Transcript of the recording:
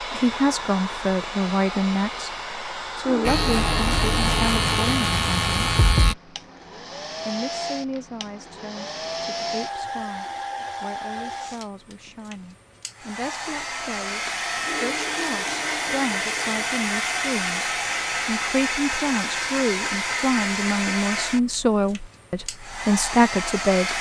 He has grown further wider next, so a lovely encounter can stand a flame in this scene his eyes turned to the deep sky, where early stars were shining, and as black shadows, fresh clouds sprang beside the new streams, and creeping plants grew and climbed among the moistening soil, then staggered to bed